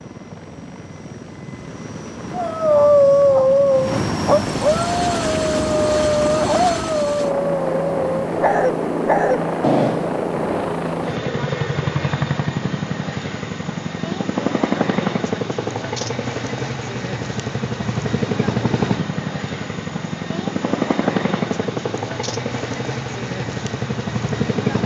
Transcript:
(no speech)